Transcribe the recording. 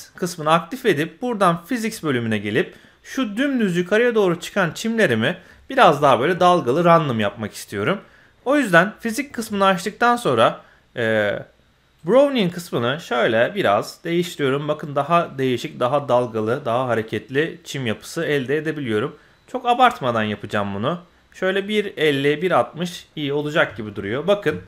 kısmını aktif edip buradan Physics bölümüne gelip şu dümdüz yukarıya doğru çıkan çimlerimi biraz daha böyle dalgalı random yapmak istiyorum. O yüzden fizik kısmını açtıktan sonra Brownian kısmını şöyle biraz değiştiriyorum. Bakın daha değişik, daha dalgalı, daha hareketli çim yapısı elde edebiliyorum. Çok abartmadan yapacağım bunu. Şöyle 1.50, 1.60 iyi olacak gibi duruyor. Bakın